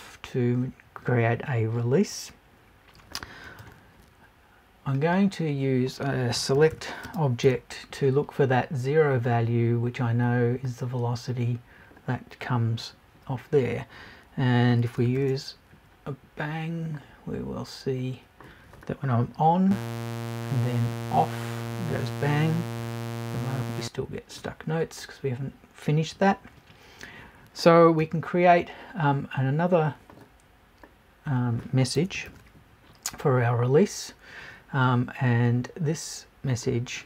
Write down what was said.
to create a release. I'm going to use a select object to look for that 0 value, which I know is the velocity that comes off there. And if we use a bang, we will see that when I'm on and then off, it goes bang. At the moment we still get stuck notes because we haven't finished that. So we can create another message for our release, and this message